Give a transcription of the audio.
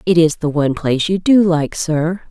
It is the one place you do like, sir.